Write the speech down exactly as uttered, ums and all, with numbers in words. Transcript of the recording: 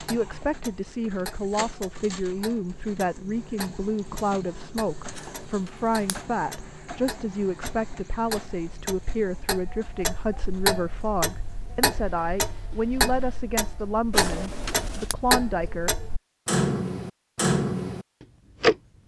You expected to see her colossal figure loom through that reeking blue cloud of smoke from frying fat, just as you expect the Palisades to appear through a drifting Hudson River fog. Then, said I, when you led us against the lumberman, the Klondiker,